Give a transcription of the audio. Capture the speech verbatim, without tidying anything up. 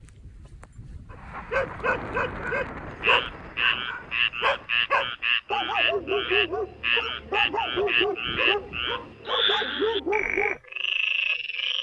(no speech)